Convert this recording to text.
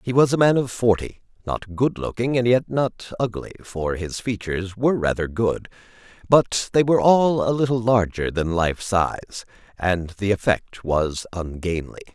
He was a man of 40, not good-looking and yet not ugly, for his features were rather good, but they were all a little larger than life-size, and the effect was ungainly.